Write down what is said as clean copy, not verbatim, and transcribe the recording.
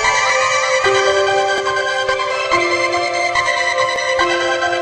(no speech)